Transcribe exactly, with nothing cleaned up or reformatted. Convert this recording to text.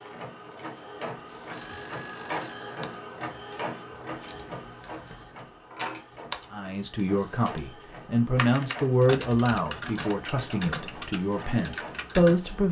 To your copy and pronounce the word aloud before trusting it to your pen, so as to prevent